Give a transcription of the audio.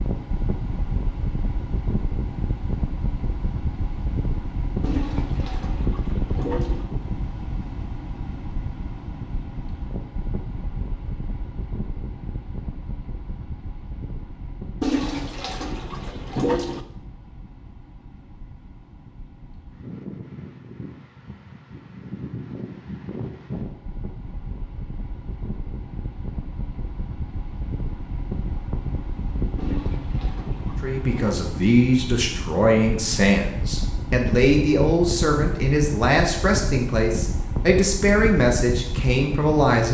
Because of these destroying sands, had laid the old servant in his last resting place. A despairing message came from Eliza